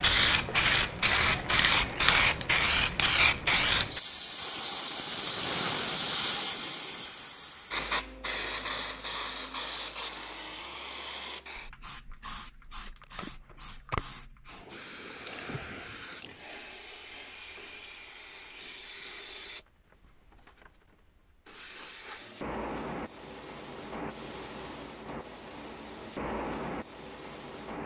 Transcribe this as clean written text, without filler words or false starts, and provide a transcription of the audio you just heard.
(no speech)